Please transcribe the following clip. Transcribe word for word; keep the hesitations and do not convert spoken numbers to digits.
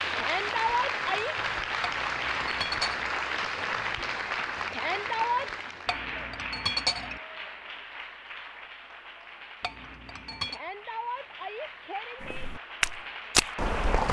Ten dollars, ay. Ten dollars. Ten dollars, are you kidding me?